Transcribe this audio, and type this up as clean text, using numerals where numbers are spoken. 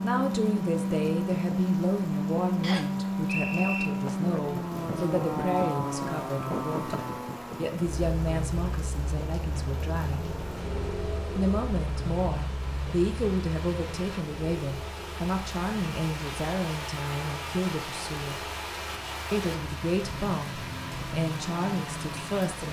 Now during this day there had been blowing a warm wind which had melted the snow so that the prairie was covered with water, yet this young man's moccasins and leggings were dry. In a moment more, the eagle would have overtaken the raven, had not Charming Angel's arrow in time and killed the pursuer. It was with great pomp, and Charming stood first